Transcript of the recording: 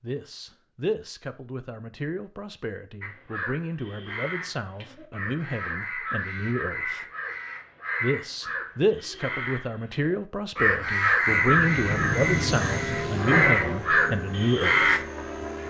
This, coupled with our material prosperity, will bring into our beloved South a new heaven and a new earth. This, coupled with our material prosperity, will bring into our beloved South a new heaven and a new earth.